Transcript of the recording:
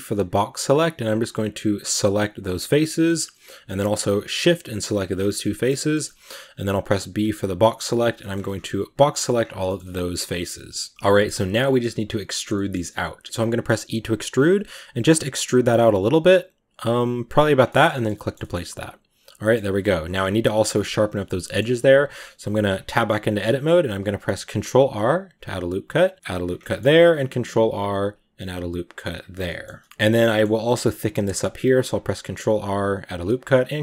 for the box select, and I'm just going to select those faces, and then also shift and select those two faces, and then I'll press B for the box select, and I'm going to box select all of those faces. All right, so now we just need to extrude these out. So I'm going to press E to extrude and just extrude that out a little bit, probably about that, and then click to place that. All right, there we go. Now I need to also sharpen up those edges there. So I'm going to tab back into edit mode, and I'm going to press Control R to add a loop cut there, and Control R and add a loop cut there. And then I will also thicken this up here. So I'll press Control R, add a loop cut, and